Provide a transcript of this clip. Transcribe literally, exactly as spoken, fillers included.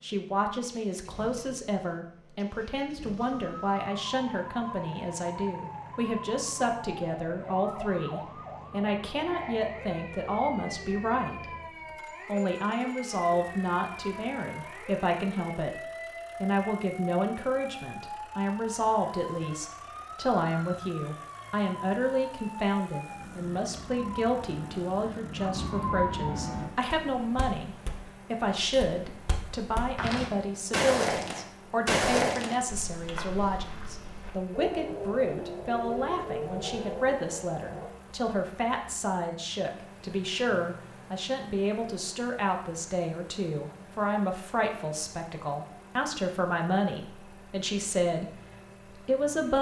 She watches me as close as ever and pretends to wonder why I shun her company as I do. We have just supped together, all three, and I cannot yet think that all must be right. Only I am resolved not to marry, if I can help it, and I will give no encouragement. I am resolved, at least, till I am with you. I am utterly confounded, and must plead guilty to all your just reproaches. I have no money, if I should, to buy anybody's civilities, or to pay for necessaries or lodgings. The wicked brute fell a-laughing when she had read this letter, till her fat sides shook. To be sure, I shan't be able to stir out this day or two, for I am a frightful spectacle. I asked her for my money, and she said, it was a